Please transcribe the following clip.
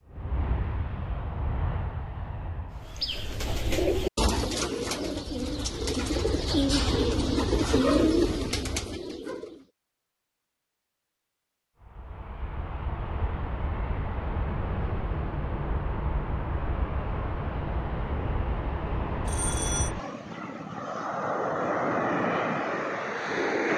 (no speech)